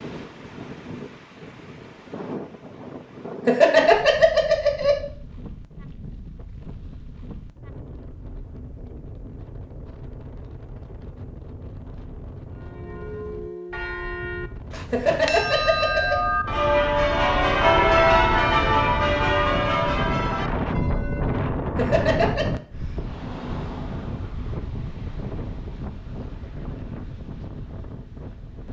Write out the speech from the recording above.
(no speech)